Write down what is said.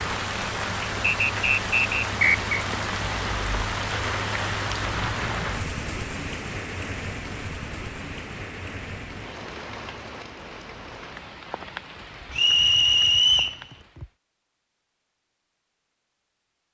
(no speech)